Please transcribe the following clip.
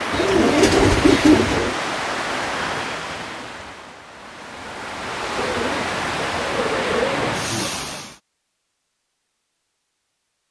(no speech)